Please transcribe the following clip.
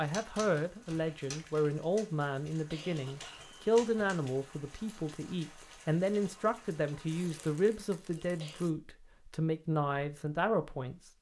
I have heard a legend where an old man in the beginning killed an animal for the people to eat, and then instructed them to use the ribs of the dead brute to make knives and arrow points.